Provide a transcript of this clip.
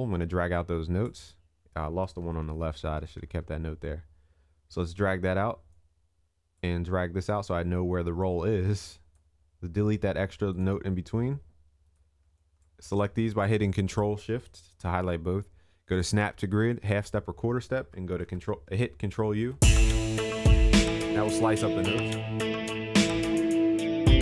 I'm going to drag out those notes. I lost the one on the left side. I should have kept that note there. So let's drag that out and drag this out so I know where the roll is. Let's delete that extra note in between. Select these by hitting Control-Shift to highlight both. Go to Snap to Grid, half step or quarter step, and go to hit Control-U. That will slice up the notes.